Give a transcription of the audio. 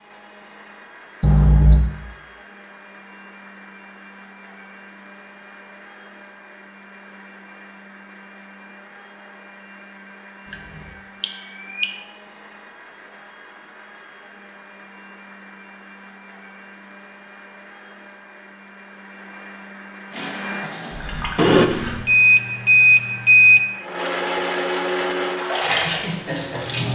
(no speech)